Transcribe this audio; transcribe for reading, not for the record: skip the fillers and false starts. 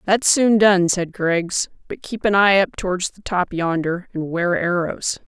"That's soon done," said Griggs, "but keep an eye up towards the top yonder, and wear arrows."